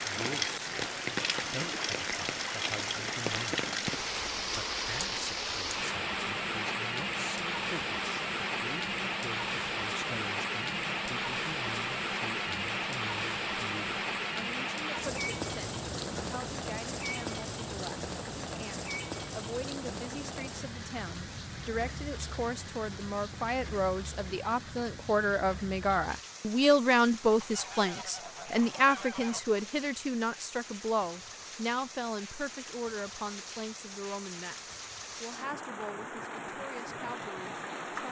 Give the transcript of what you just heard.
Directed its course toward the more quiet roads of the opulent quarter of Megara, wheeled round both his flanks, and the Africans who had hitherto not struck a blow, now fell in perfect order upon the flanks of the Roman net, while Hasdrubal with his victorious cavalry